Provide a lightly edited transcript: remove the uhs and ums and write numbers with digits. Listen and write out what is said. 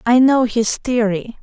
I know his theory.